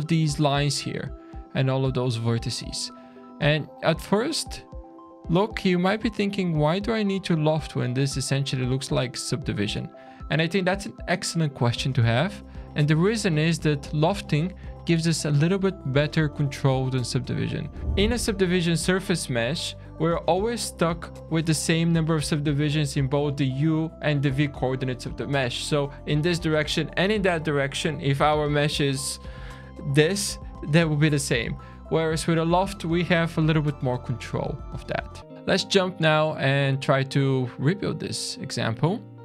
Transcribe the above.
these lines here and all of those vertices. And at first look, you might be thinking, why do I need to loft when this essentially looks like subdivision? And I think that's an excellent question to have. And the reason is that lofting gives us a little bit better control than subdivision. In a subdivision surface mesh, we're always stuck with the same number of subdivisions in both the U and the V coordinates of the mesh. So in this direction and in that direction, if our mesh is this, that will be the same. Whereas with a loft, we have a little bit more control of that. Let's jump now and try to rebuild this example.